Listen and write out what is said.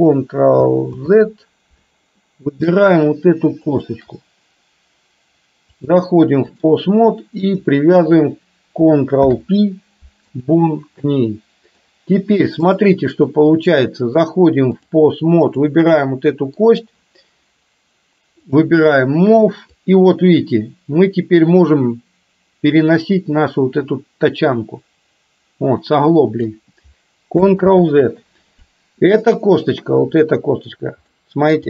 Ctrl-Z, выбираем вот эту косточку. Заходим в POS-мод и привязываем Ctrl-P Bone к ней. Теперь смотрите, что получается. Заходим в POS-мод, выбираем вот эту кость, выбираем Move, и вот видите, мы теперь можем переносить нашу вот эту тачанку. Вот, с оглоблей. Ctrl-Z. Эта косточка, вот эта косточка, смотрите.